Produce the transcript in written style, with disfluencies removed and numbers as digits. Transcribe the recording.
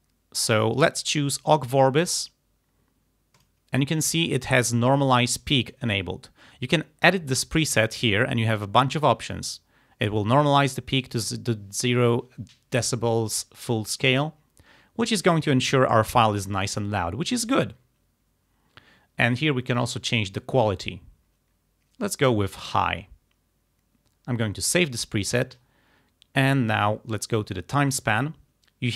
So let's choose Ogg Vorbis. And you can see it has normalize peak enabled. You can edit this preset here and you have a bunch of options. It will normalize the peak to the 0 decibels full scale, which is going to ensure our file is nice and loud, which is good. And here we can also change the quality. Let's go with high. I'm going to save this preset. And now let's go to the time span. You